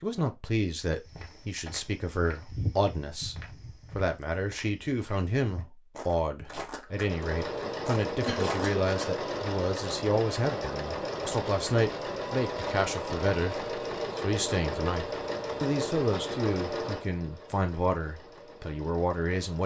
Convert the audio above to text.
She was not pleased that he should speak of her oddness. For that matter, she too found him odd. At any rate, found it difficult to realize that he was as he always had been. I stopped last night, late to cash up the Vedder, so he's staying tonight. These fellows too, who can find water, tell you where water is and what